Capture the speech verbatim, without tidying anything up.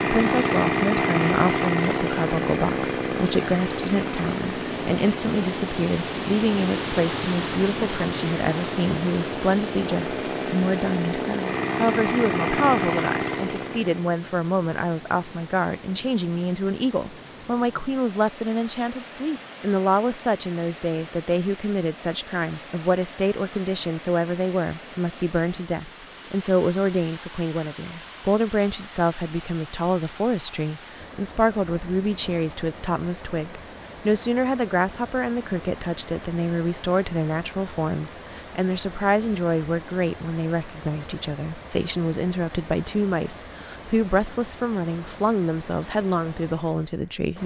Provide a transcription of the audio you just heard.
Princess lost no time in offering it the carbuncle box, which it grasped in its talons, and instantly disappeared, leaving in its place the most beautiful prince she had ever seen, who was splendidly dressed and wore a diamond crown. However, he was more powerful than I, and succeeded when for a moment I was off my guard in changing me into an eagle, while my queen was left in an enchanted sleep. And the law was such in those days that they who committed such crimes, of what estate or condition soever they were, must be burned to death, and so it was ordained for Queen Guinevere. Boulder Branch itself had become as tall as a forest tree, and sparkled with ruby cherries to its topmost twig. No sooner had the grasshopper and the cricket touched it than they were restored to their natural forms, and their surprise and joy were great when they recognized each other. The conversation was interrupted by two mice, who, breathless from running, flung themselves headlong through the hole into the tree.